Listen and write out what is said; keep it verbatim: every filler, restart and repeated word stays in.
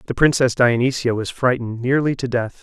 The Princess Dionysia was frightened nearly to death.